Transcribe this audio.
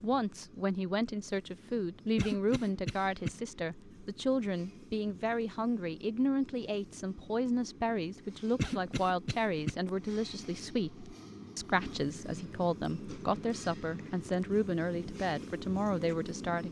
Once, when he went in search of food, leaving Reuben to guard his sister, the children, being very hungry, ignorantly ate some poisonous berries which looked like wild cherries and were deliciously sweet. Scratches, as he called them, got their supper and sent Reuben early to bed, for tomorrow they were to start again.